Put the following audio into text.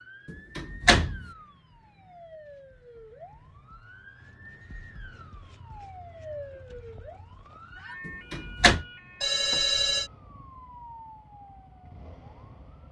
(no speech)